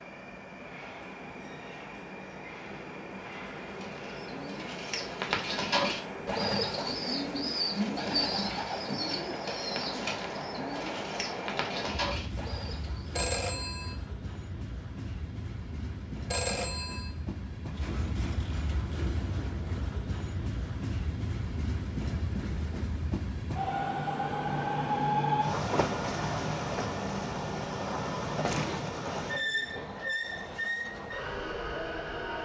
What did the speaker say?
(no speech)